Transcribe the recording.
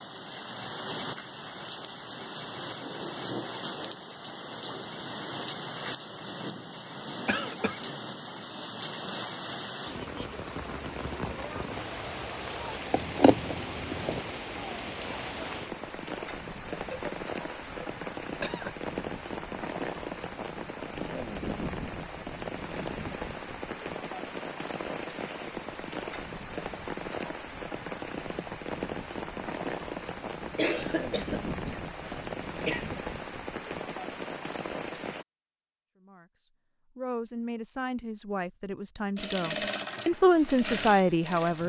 Rose and made a sign to his wife that it was time to go. Influence in society, however,